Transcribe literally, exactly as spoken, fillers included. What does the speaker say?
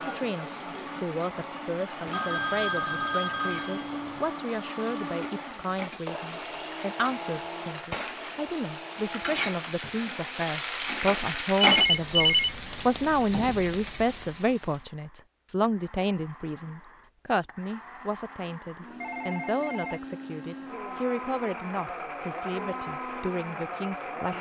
Citrinos, who was at first a little afraid of the strange creature, was reassured by its kind greeting, and answered simply, "I do know." The situation of the king's affairs, both at home and abroad, was now in every respect very fortunate. Long detained in prison, Courtenay was attainted, and though not executed, he recovered not his liberty during the king's lifetime.